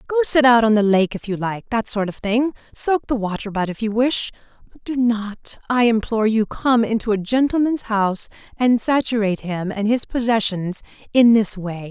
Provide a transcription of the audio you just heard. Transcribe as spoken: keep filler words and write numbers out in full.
Go sit out on the lake if you like, that sort of thing. Soak the water butt if you wish. But do not, I implore you, come into a gentleman's house and saturate him and his possessions in this way.